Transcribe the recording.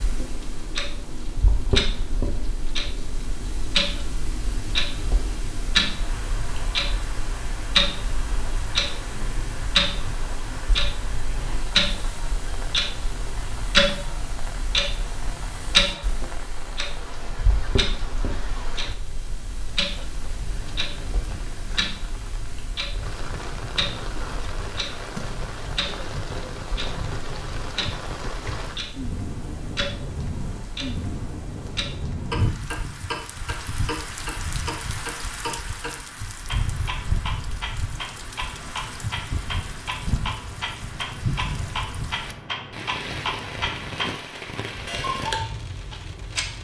(no speech)